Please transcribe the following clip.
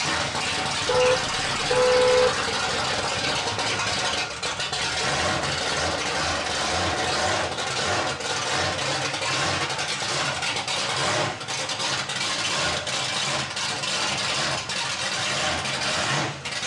(no speech)